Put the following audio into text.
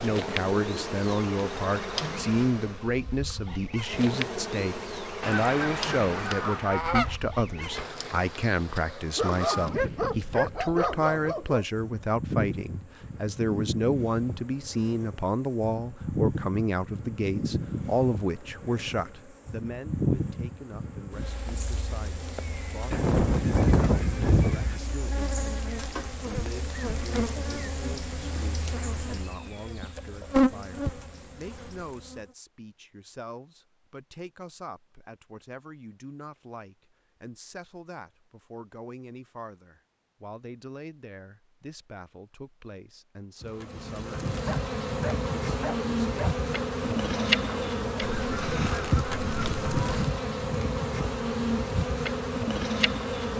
No cowardice then on your part, seeing the greatness of the issues at stake, and I will show that what I preach to others I can practice myself." He thought to retire at pleasure without fighting, as there was no one to be seen upon the wall or coming out of the gates, all of which were shut. The men who had taken up and rescued Poseidon thought that he was drowned, and that still was useless. He lived to hear the visible screaming, and not long after expired. "Make no set speech yourselves, but take us up at whatever you do not like, and settle that before going any farther." While they delayed there, this battle took place, and so the summer ended. The sea was still, and the waters were already calm.